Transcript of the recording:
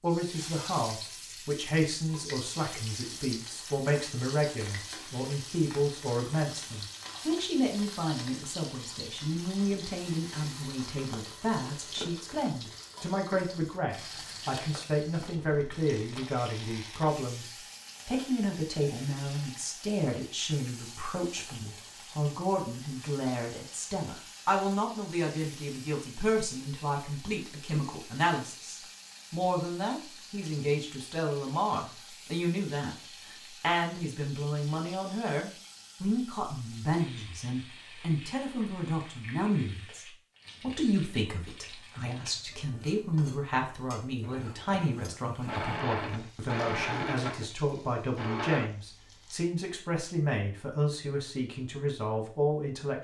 or it is the heart, which hastens or slackens its beats, or makes them irregular, or enfeebles or augments them. When she met me finally at the subway station, when we obtained an out-of-the-way table at that, she explained. To my great regret, I can state nothing very clearly regarding these problems. Taking another table, Marilyn stared at Shirley reproachfully, while Gordon glared at Stella. I will not know the identity of a guilty person until I complete a chemical analysis. More than that, he's engaged to Stella Lamar, and you knew that. And he's been blowing money on her. We need cotton bandages and telephone for a doctor now needs. What do you think of it? I asked Kennedy when we were half through our meal at a tiny restaurant on Upper Broadway. The motion, as it is taught by W. James, seems expressly made for us who are seeking to resolve all intellectual